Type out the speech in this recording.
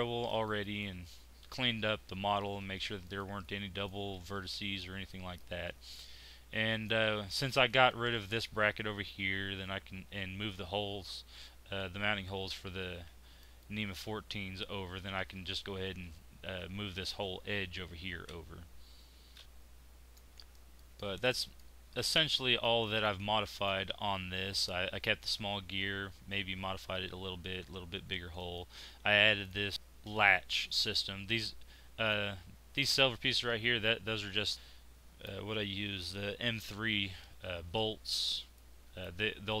already and cleaned up the model and make sure that there weren't any double vertices or anything like that. And since I got rid of this bracket over here, then I can move the holes, the mounting holes for the NEMA 14s over, then I can just go ahead and move this whole edge over here over. But that's essentially all that I've modified on this. I kept the small gear, maybe modified it a little bit bigger hole. I added this latch system. These silver pieces right here, those are just what I use, the M3 bolts. They'll